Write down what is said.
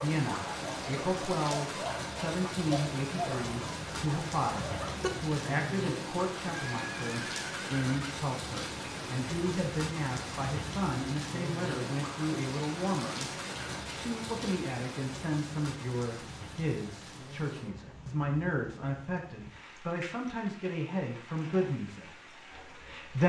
Vienna, April 12, 1783, to her father, who was acting as court chapelmaster in Salzburg, and duty had been asked by his son in the same letter when it grew a little warmer to look in the attic and send some of his church music. My nerves unaffected, but I sometimes get a headache from good music.